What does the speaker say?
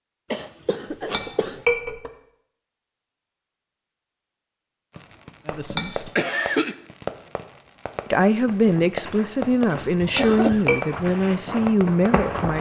medicines. I have been explicit enough in assuring you that when I see you merit my